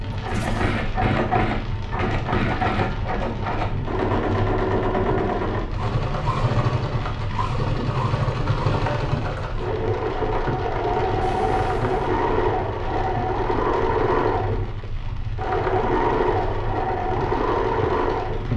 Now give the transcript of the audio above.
(no speech)